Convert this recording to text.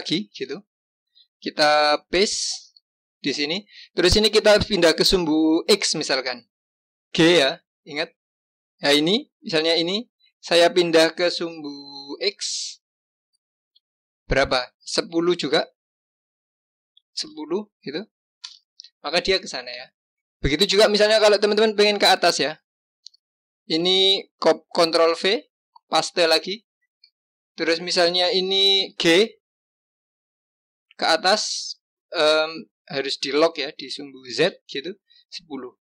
lagi gitu. Kita paste di sini. Terus ini kita pindah ke sumbu X misalkan. G ya, ingat. Nah ini, misalnya ini saya pindah ke sumbu X. Berapa? 10 juga. 10 gitu. Maka dia ke sana ya. Begitu juga misalnya kalau teman-teman pengen ke atas ya. Ini Ctrl V, paste lagi. Terus misalnya ini G ke atas, harus di lock ya di sumbu Z gitu, 10.